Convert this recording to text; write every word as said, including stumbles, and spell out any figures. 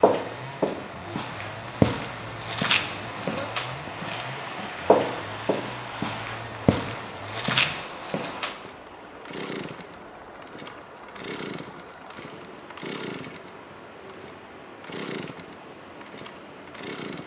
(no speech)